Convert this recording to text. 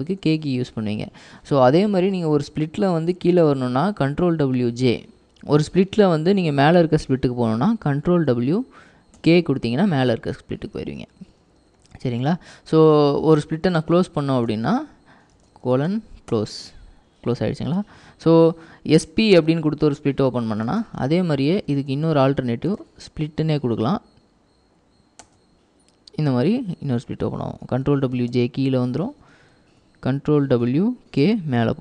K key use பண்ணுவீங்க. So அதே மாதிரி நீங்கள் ஒரு ஸ்ப்ளிட்டில் வந்து கீழே வரணும்னா Ctrl WJ, ஒரு ஸ்ப்ளிட்டில் வந்து நீங்கள் மேலே இருக்க ஸ்ப்ளிட்டுக்கு போகணுன்னா Ctrl WK கொடுத்தீங்கன்னா மேலே இருக்க ஸ்ப்ளிட்டுக்கு போயிடுவீங்க. சரிங்களா? ஸோ ஒரு ஸ்ப்ளிட்டை நான் க்ளோஸ் பண்ணோம் அப்படின்னா க்ளோஸ் ஆகிடுச்சிங்களா? ஸோ SP அப்படின்னு கொடுத்து ஒரு ஸ்ப்ளிட் ஓப்பன் பண்ணனா அதே மாதிரியே இதுக்கு இன்னொரு ஆல்டர்னேட்டிவ் ஸ்ப்ளிட்டுன்னே கொடுக்கலாம். இந்த மாதிரி இன்னொரு ஸ்ப்ளிட் ஓப்பன் ஆகும். Ctrl WJ கீழே வந்துடும், Ctrl WK மேலே